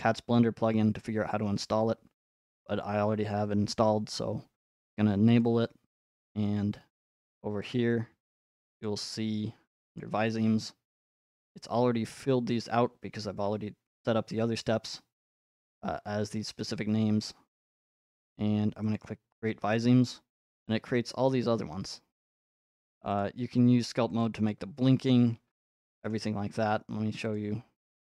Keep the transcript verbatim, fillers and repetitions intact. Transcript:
Cats Blender plugin to figure out how to install it, but I already have it installed, so I'm going to enable it. And over here, you'll see under Visemes, it's already filled these out because I've already set up the other steps uh, as these specific names. And I'm going to click Create Visemes, and it creates all these other ones. Uh, you can use Sculpt Mode to make the blinking, everything like that. Let me show you